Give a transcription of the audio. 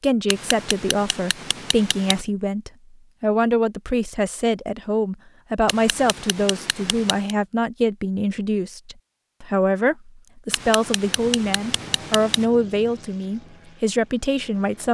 Genji accepted the offer, thinking as he went, "I wonder what the priest has said at home about myself to those to whom I have not yet been introduced. However, the spells of the holy man are of no avail to me. His reputation might suffer